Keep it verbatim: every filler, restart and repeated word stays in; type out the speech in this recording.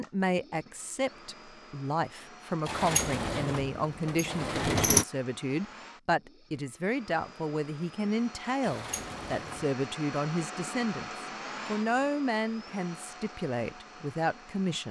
may accept life from a conquering enemy on condition of perpetual servitude, but it is very doubtful whether he can entail that servitude on his descendants. For no man can stipulate without commission